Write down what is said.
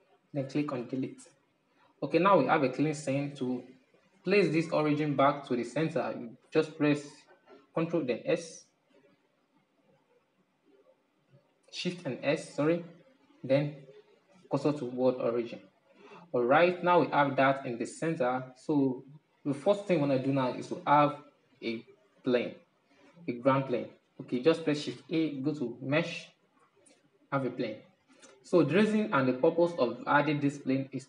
Then click on delete. Okay, now we have a clean scene. To place this origin back to the center, you just press Ctrl then S, Shift and S, then cursor to world origin. Alright, now we have that in the center. So the first thing we want to do now is to have a plane, a ground plane. Okay, just press Shift A, go to Mesh, have a plane. So the reason and the purpose of adding this plane is